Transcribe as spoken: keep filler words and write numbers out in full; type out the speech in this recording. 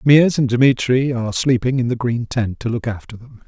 Mirs and Dmitri are sleeping in the green tent to look after them.